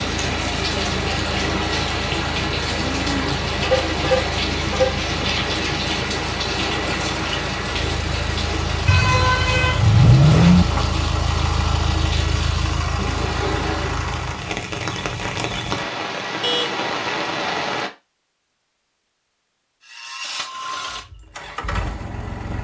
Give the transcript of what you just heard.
(no speech)